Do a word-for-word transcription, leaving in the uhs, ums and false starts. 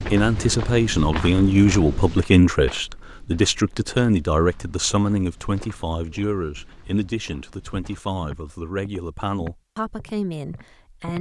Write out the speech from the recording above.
In anticipation of the unusual public interest, the District Attorney directed the summoning of twenty-five jurors, in addition to the twenty-five of the regular panel. Papa came in